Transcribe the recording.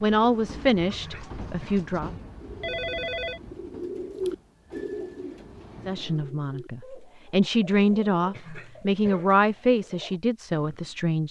When all was finished, a few drops. Possession of Monica, and she drained it off, making a wry face as she did so at the strange